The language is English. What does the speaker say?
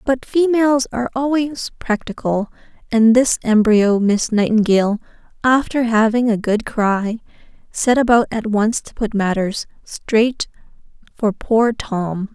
But females are always practical, and this embryo Miss Nightingale, after having a good cry, set about at once to put matters straight for poor Tom.